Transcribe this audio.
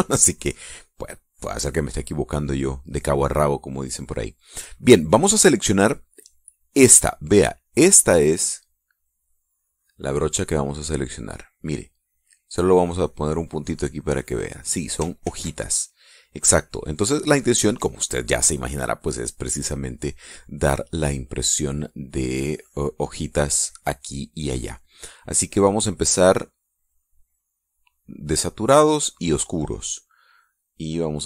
Así que, bueno, puede ser que me esté equivocando yo de cabo a rabo, como dicen por ahí. Bien, vamos a seleccionar esta. Vea, esta es la brocha que vamos a seleccionar. Mire, solo vamos a poner un puntito aquí para que vea. Sí, son hojitas. Exacto. Entonces la intención, como usted ya se imaginará, pues es precisamente dar la impresión de hojitas aquí y allá. Así que vamos a empezar de saturados y oscuros. Y vamos